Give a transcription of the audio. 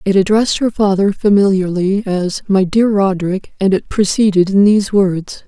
It addressed her father familiarly as "My dear Roderick," and it proceeded in these words: